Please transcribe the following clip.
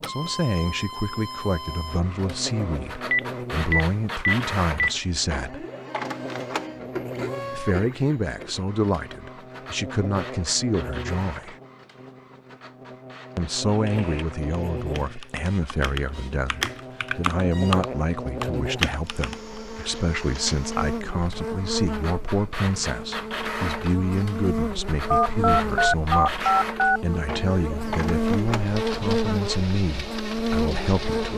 So saying, she quickly collected a bundle of seaweed, and blowing it 3 times, she said. The fairy came back so delighted that she could not conceal her joy. I am so angry with the yellow dwarf and the fairy of the desert that I am not likely to wish to help them, especially since I constantly see your poor princess, whose beauty and goodness make me pity her so much. And I tell you that if you will have confidence in me, I will help you to